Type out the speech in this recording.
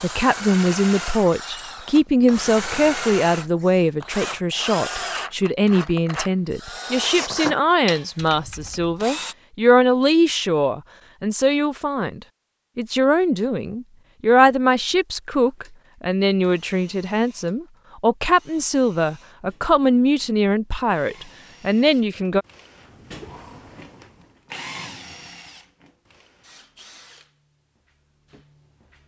The captain was in the porch, keeping himself carefully out of the way of a treacherous shot, should any be intended. "Your ship's in irons, Master Silver. You're on a lee shore, and so you'll find. It's your own doing. You're either my ship's cook, and then you are treated handsome, or Captain Silver, a common mutineer and pirate, and then you can go."